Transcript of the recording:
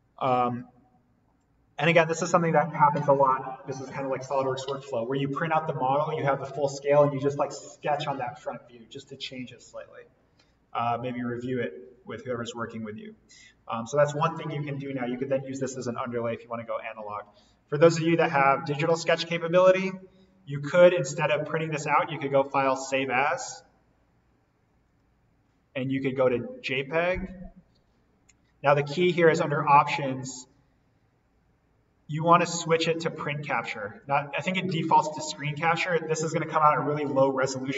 And again, this is something that happens a lot. This is kind of like SolidWorks workflow, where you print out the model, you have the full scale, and you just like sketch on that front view just to change it slightly. Maybe review it with whoever's working with you. So that's one thing you can do now. You could then use this as an underlay if you want to go analog. For those of you that have digital sketch capability, you could, instead of printing this out, you could go File, Save As, and you could go to JPEG. Now the key here is under Options, you want to switch it to print capture. I think it defaults to screen capture. This is going to come out at really low resolution.